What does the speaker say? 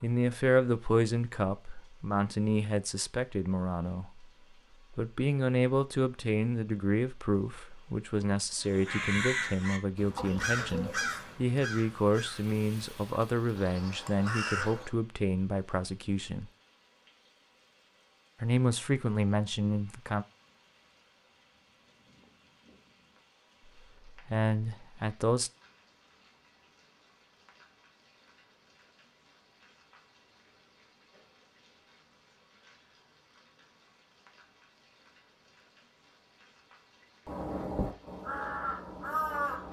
In the affair of the poisoned cup, Montagny had suspected Morano, but being unable to obtain the degree of proof which was necessary to convict him of a guilty intention, he had recourse to means of other revenge than he could hope to obtain by prosecution. Her name was frequently mentioned in the and at those